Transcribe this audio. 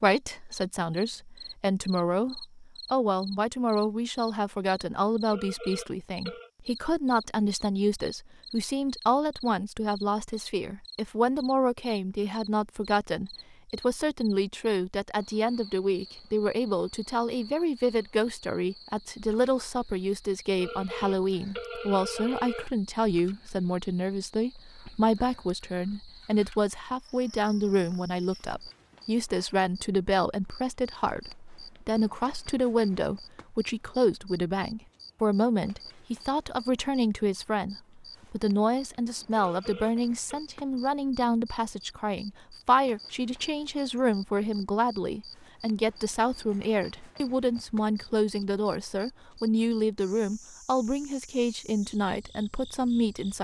"Right," said Saunders. "And tomorrow?" "Oh well, by tomorrow we shall have forgotten all about these beastly things." He could not understand Eustace, who seemed all at once to have lost his fear. If when the morrow came they had not forgotten, it was certainly true that at the end of the week they were able to tell a very vivid ghost story at the little supper Eustace gave on Halloween. "Well, sir, I couldn't tell you," said Morton nervously. "My back was turned, and it was halfway down the room when I looked up." Eustace ran to the bell and pressed it hard, then across to the window, which he closed with a bang. For a moment he thought of returning to his friend, but the noise and the smell of the burning sent him running down the passage crying, "Fire! She'd change his room for him gladly, and get the south room aired. He wouldn't mind closing the door, sir, when you leave the room. I'll bring his cage in tonight and put some meat inside